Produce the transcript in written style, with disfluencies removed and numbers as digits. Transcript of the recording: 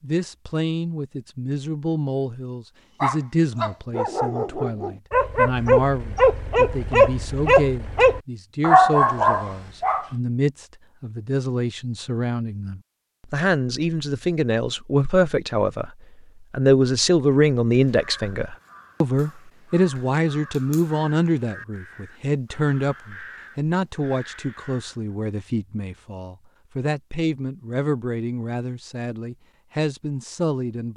This plain with its miserable molehills is a dismal place in the twilight, and I marvel that they can be so gay, these dear soldiers of ours, in the midst of the desolation surrounding them. The hands, even to the fingernails, were perfect, however, and there was a silver ring on the index finger. Moreover, it is wiser to move on under that roof with head turned upward, and not to watch too closely where the feet may fall, for that pavement, reverberating rather sadly, has been sullied and